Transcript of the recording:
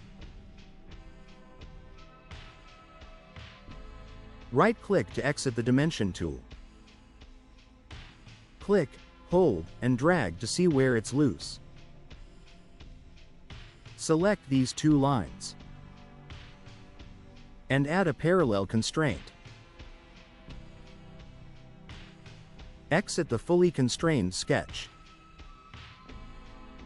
Right-click to exit the dimension tool. Click, hold, and drag to see where it's loose. Select these two lines and add a parallel constraint. Exit the fully constrained sketch.